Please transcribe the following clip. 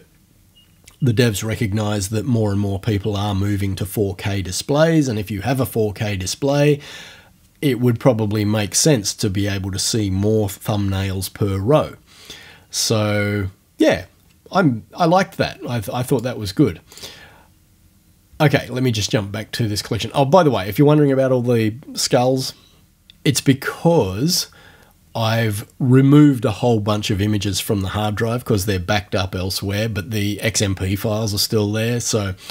the devs recognize that more and more people are moving to 4K displays, and if you have a 4K display, it would probably make sense to be able to see more thumbnails per row. So yeah, I liked that. I thought that was good. Okay, let me just jump back to this collection. Oh, by the way, if you're wondering about all the skulls, it's because I've removed a whole bunch of images from the hard drive because they're backed up elsewhere, but the XMP files are still there. So